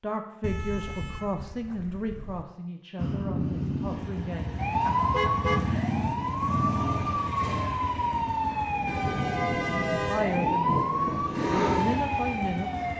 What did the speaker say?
Dark figures were crossing and recrossing each other on this tottering edge. This was higher than before, and minute by minute